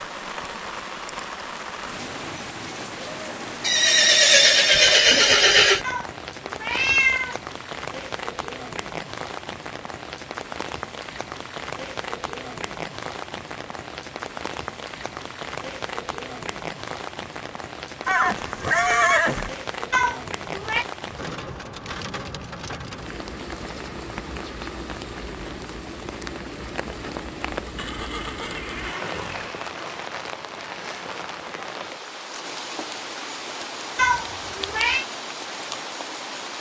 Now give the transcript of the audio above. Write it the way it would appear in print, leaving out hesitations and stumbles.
(no speech)